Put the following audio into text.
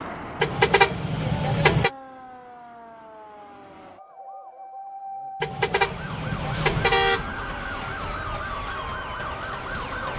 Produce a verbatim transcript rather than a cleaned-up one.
(no speech)